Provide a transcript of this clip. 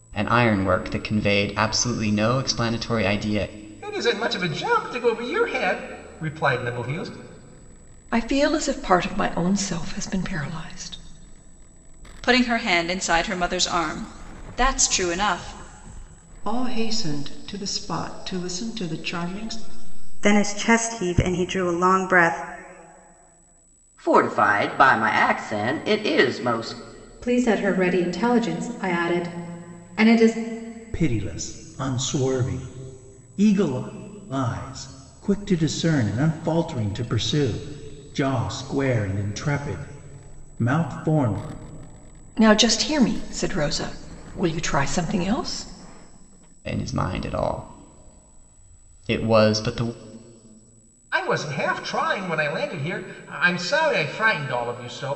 and ironwork that conveyed absolutely no explanatory idea. "It isn't much of a jump to go over your head," replied Nimbleheels. "I feel as if part of my own self has been paralyzed." Putting her hand inside her mother's arm, "That's true enough." All hastened to the spot to listen to the charming... Then his chest heaved and he drew a long breath. "Fortified by my accent, it is most..." Pleased at her ready intelligence, I added, "And it is..." "Pitiless, unswerving, eagle eyes, quick to discern and unfaltering to pursue, jaw square and intrepid, mouth formed..." "Now just hear me," said Rosa. "Will you try something else?" In his mind at all. It was but the... "I wasn't half trying when I landed here. I'm sorry I frightened all of you so."